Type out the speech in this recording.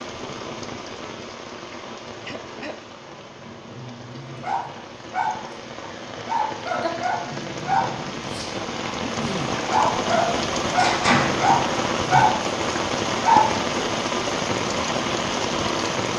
(no speech)